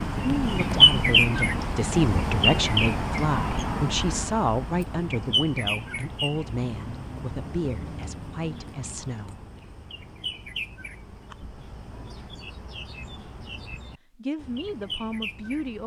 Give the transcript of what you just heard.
Queen looked out of the window to see what direction they would fly, when she saw right under the window an old man with a beard as white as snow. Give me the palm of beauty,